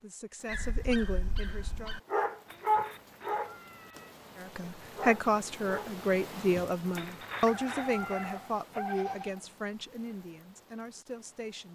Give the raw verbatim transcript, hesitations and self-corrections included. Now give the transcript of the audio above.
The success of England in her struggle America had cost her a great deal of money. Soldiers of England had fought for you against French and Indians and are still stationed